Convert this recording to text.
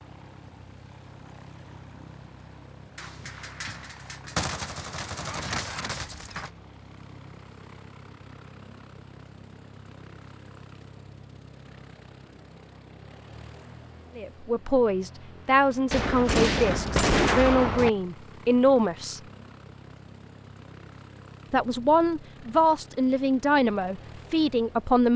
Were poised thousands of concave discs of vernal green, enormous. That was one vast and living dynamo feeding upon the